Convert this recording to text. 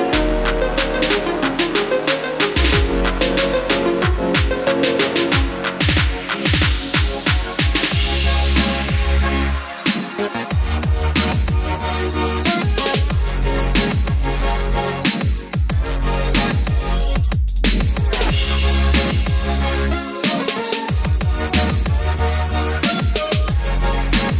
(no speech)